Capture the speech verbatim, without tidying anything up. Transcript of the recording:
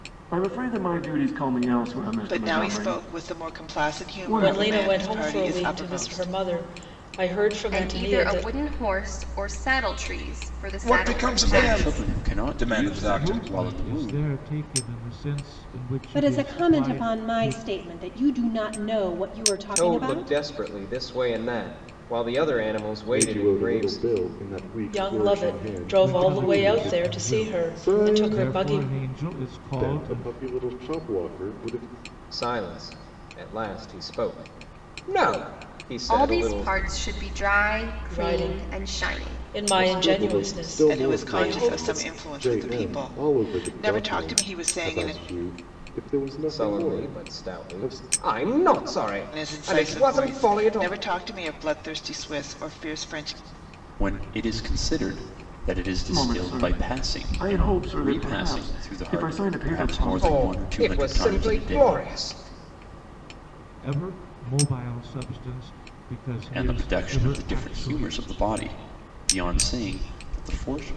I'm afraid that my duties call me elsewhere, Mister But now he spoke with the more complacent humor. When Lena went home for a week to visit her mother, I heard from Antonia that... either a wooden horse or saddle trees for the saddle. What becomes of them? Children cannot, demanded the doctor while at the womb. But as a comment upon my statement that you do not know what you are talking Toad about... Toad looked desperately this way and that, while the other animals waited in graves. Young Lovett drove all the way out there to see her, and took her buggy. A puppy little chop walker would have... Silence. At last he spoke. No! He said all these parts should be dry, clean, and shining. In my ingenuousness, and who was conscious of some influence with the people. Never talked to me, he was saying in it. Sullenly but stoutly. I'm not sorry. And it wasn't folly at all. Never talked to me of bloodthirsty Swiss or fierce French. When it is considered that it is distilled by passing and repassing through the heart, perhaps more than one or two hundred times a day. Ever mobile substance because and the production of the different humors of the body, beyond saying that the force